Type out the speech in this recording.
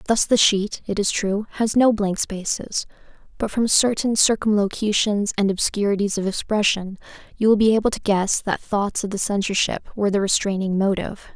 Thus the sheet, it is true, has no blank spaces, but from certain circumlocutions and obscurities of expression, you will be able to guess that thoughts of the censorship were the restraining motive.